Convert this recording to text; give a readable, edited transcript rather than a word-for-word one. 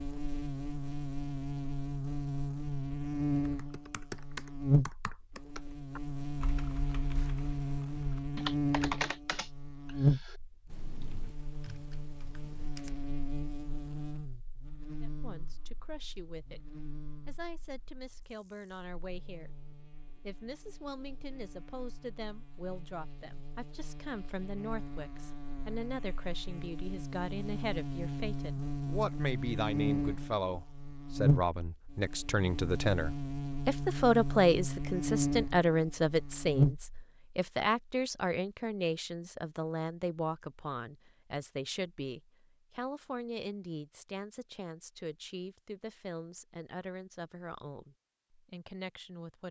At once to crush you with it. As I said to Miss Kilburn on our way here, if Mrs. Wilmington is opposed to them, we'll drop them. I've just come from the Northwicks, and another crushing beauty has got in ahead of your phaeton." "What may be thy name, good fellow?" said Robin, next turning to the tenor. "If the photoplay is the consistent utterance of its scenes, if the actors are incarnations of the land they walk upon, as they should be, California indeed stands a chance to achieve through the films an utterance of her own." "In connection with what